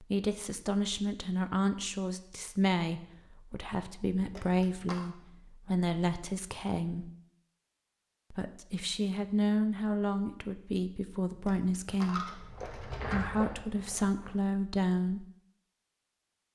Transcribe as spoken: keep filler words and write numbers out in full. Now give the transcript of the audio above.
Edith's astonishment and her Aunt Shaw's dismay would have to be met bravely when their letters came. But if she had known how long it would be before the brightness came, her heart would have sunk low down.